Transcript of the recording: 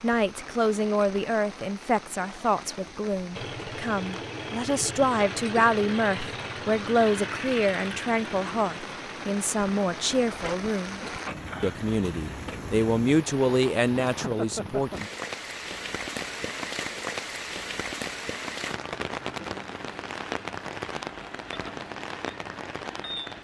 Night, closing o'er the earth, infects our thoughts with gloom. Come, let us strive to rally mirth, where glows a clear and tranquil hearth, in some more cheerful room. The community, they will mutually and naturally support you.